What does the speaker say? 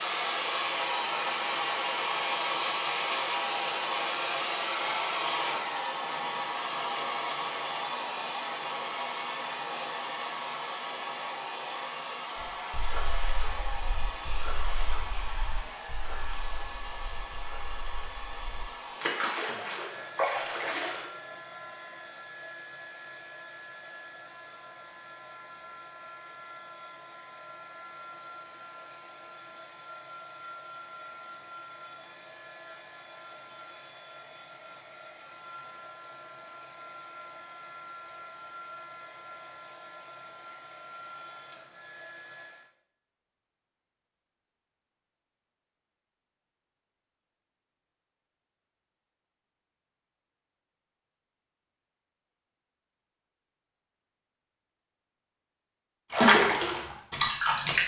(no speech)